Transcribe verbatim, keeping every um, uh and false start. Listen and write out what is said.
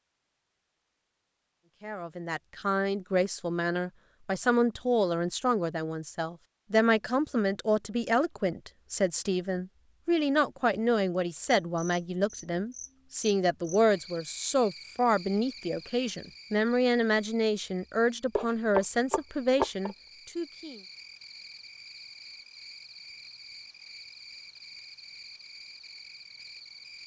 taken care of in that kind, graceful manner by someone taller and stronger than oneself. "Then my compliment ought to be eloquent," said Stephen, really not quite knowing what he said while Maggie looked at him, seeing that the words were so far beneath the occasion. Memory and imagination urged upon her a sense of privation too keen.